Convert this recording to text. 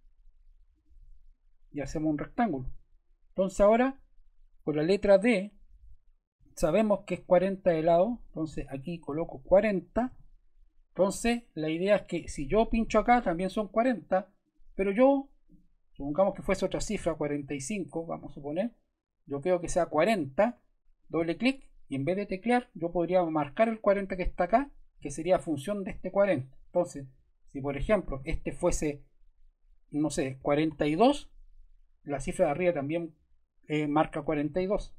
Y hacemos un rectángulo. Entonces ahora, con la letra D, sabemos que es 40 de lado. Entonces aquí coloco 40. Entonces la idea es que si yo pincho acá también son 40. Pero yo, supongamos que fuese otra cifra, 45, vamos a suponer. Yo quiero que sea 40. Doble clic. Y en vez de teclear, yo podría marcar el 40 que está acá, que sería función de este 40. Entonces, si por ejemplo este fuese, no sé, 42, la cifra de arriba también marca 42.